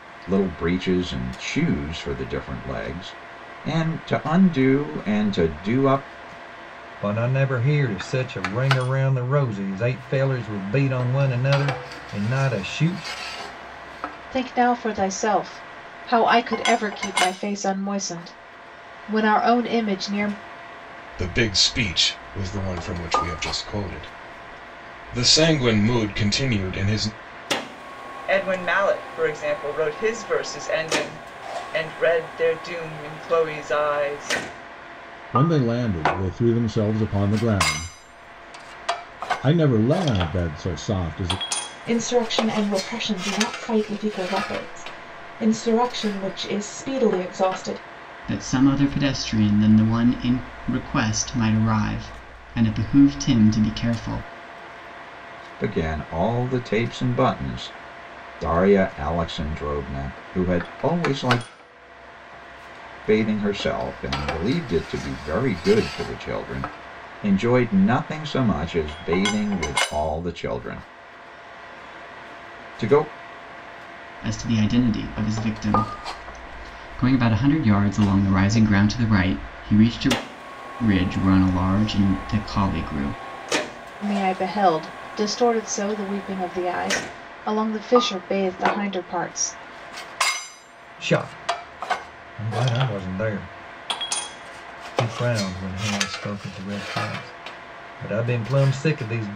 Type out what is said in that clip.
little breeches and shoes for the different legs, and to undo and to do up. But I never heard of such a ring around the rosy as 8 fellers would beat on one another and not a shoot. Think now for thyself, how I could ever keep my face unmoistened, when our own image near... The big speech was the one from which we have just quoted. The sanguine mood continued in his... Edwin Mallett, for example, wrote his verses ending, and read their doom in Chloe's eyes. When they landed, they threw themselves upon the ground. I never lay on a bed so soft as it... Insurrection and repression do not fight with equal weapons. Insurrection which is speedily exhausted. That some other pedestrian than the one in request might arrive, and it behooved him to be careful. Began all the tapes and buttons. Darya Alexandrovna, who had always liked bathing herself and believed it to be very good for the children, enjoyed nothing so much as bathing with all the children. To go as to the identity of his victim. Going about 100 yards along the rising ground to the right, he reached a ridge whereon a large and thick holly grew. Me I beheld, distorted so the weeping of the eyes, along the fissure bathed the hinder parts. Shot. I'm glad I wasn't there. He frowned when Hans spoke at the red flags. But I've been plumb sick of these